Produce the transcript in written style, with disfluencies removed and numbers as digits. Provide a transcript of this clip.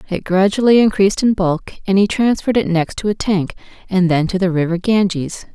It gradually increased in bulk, and he transferred it next to a tank and then to the river Ganges.